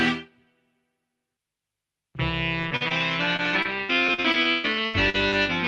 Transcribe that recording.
(no speech)